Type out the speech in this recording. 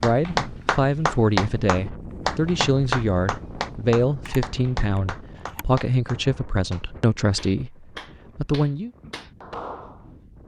Ride, 5.40 a day, 30 shillings a yard, veil, £15, pocket handkerchief a present, no trustee, but the one you...